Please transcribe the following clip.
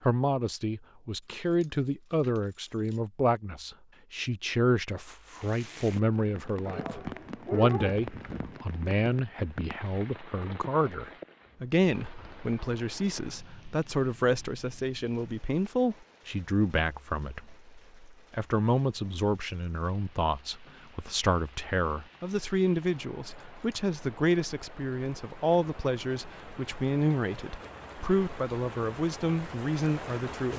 Her modesty was carried to the other extreme of blackness. She cherished a frightful memory of her life. One day, a man had beheld her garter. Again, when pleasure ceases, that sort of rest or cessation will be painful? She drew back from it. After a moment's absorption in her own thoughts, with a start of terror. Of the three individuals, which has the greatest experience of all the pleasures which we enumerated, proved by the lover of wisdom and reason are the truest?